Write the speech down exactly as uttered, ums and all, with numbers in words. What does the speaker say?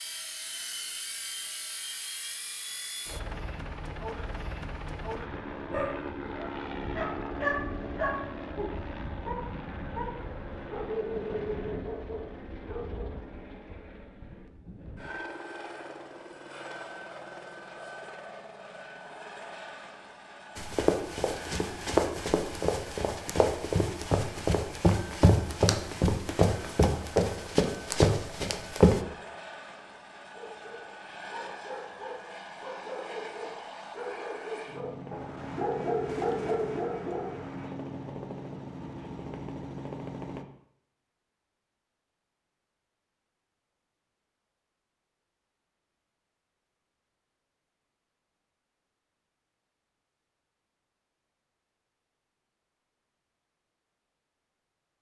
(no speech)